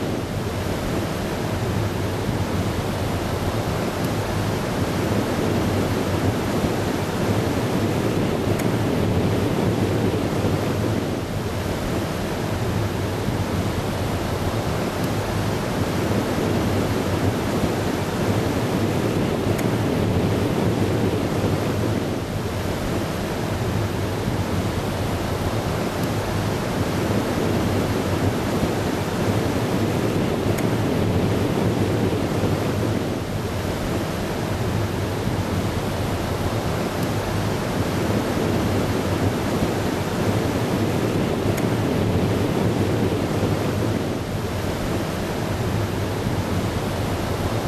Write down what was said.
(no speech)